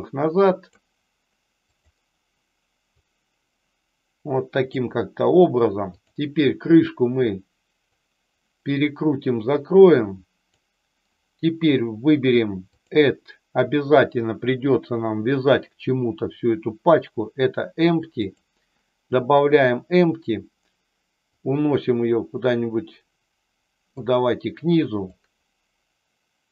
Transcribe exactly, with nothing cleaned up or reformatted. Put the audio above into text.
назад. Вот таким как-то образом. Теперь крышку мы перекрутим, закроем. Теперь выберем Add. Обязательно придется нам вязать к чему-то всю эту пачку. Это Empty. Добавляем Empty. Уносим ее куда-нибудь. Давайте к низу.